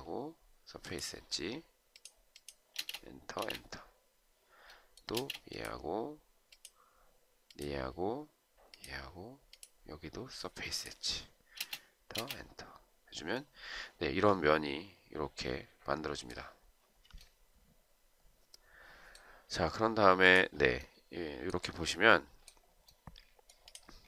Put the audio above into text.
하고 서페이스 엣지 엔터 엔터. 또 얘하고 얘하고 얘하고 여기도 서페이스 엣지 엔터 엔터 해주면 네, 이런 면이 이렇게 만들어집니다. 자, 그런 다음에 네, 이렇게 보시면